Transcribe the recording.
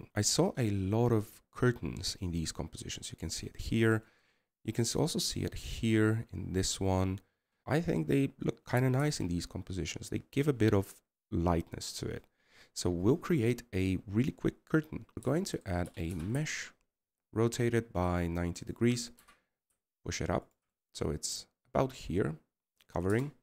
I saw a lot of curtains in these compositions. You can see it here. You can also see it here in this one. I think they look kind of nice in these compositions. They give a bit of lightness to it. So we'll create a really quick curtain. We're going to add a mesh, rotate it by 90 degrees, push it up so it's about here, covering.